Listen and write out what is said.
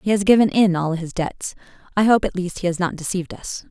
He has given in all his debts. I hope at least he has not deceived us.